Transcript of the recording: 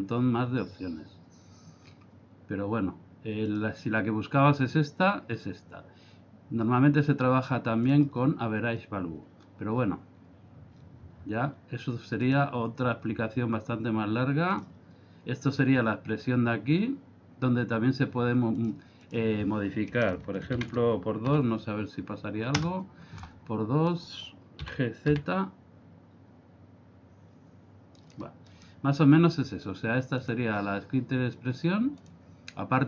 montón más de opciones. Pero bueno, si la que buscabas es esta, es esta. Normalmente se trabaja también con Average Value, pero bueno, ya eso sería otra explicación bastante más larga. Esto sería la expresión de aquí, donde también se puede modificar, por ejemplo, por 2, no sé a ver si pasaría algo, por 2 GZ. Bueno, más o menos es eso, o sea, esta sería la Scripted expresión, aparte